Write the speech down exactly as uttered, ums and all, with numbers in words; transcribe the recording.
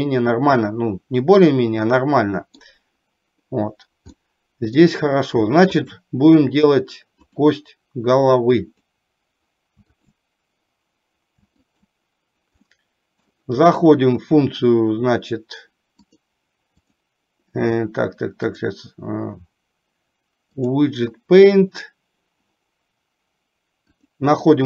нормально. Ну, не более-менее, а нормально. Вот. Здесь хорошо. Значит, будем делать кость головы. Заходим в функцию, значит, э, так, так, так, сейчас, э, Widget Paint. Находим